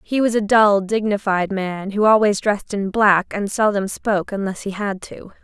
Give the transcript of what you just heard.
He was a dull, dignified man who always dressed in black and seldom spoke unless he had to.